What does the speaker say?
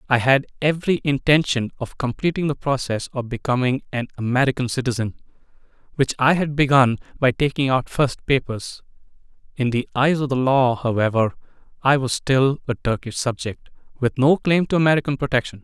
I had every intention of completing the process of becoming an American citizen, which I had begun by taking out first papers. In the eyes of the law, however, I was still a Turkish subject, with no claim to American protection.